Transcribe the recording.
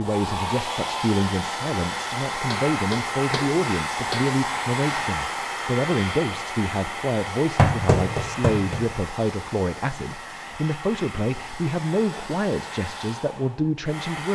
ways to suggest such feelings in silence do not convey them in full to the audience, but merely narrate them. Wherever in ghosts we have quiet voices that are like the slow drip of hydrochloric acid, in the photoplay we have no quiet gestures that will do trenchant work.